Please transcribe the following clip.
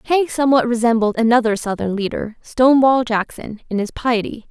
Hank somewhat resembled another Southern leader, Stonewall Jackson, in his piety,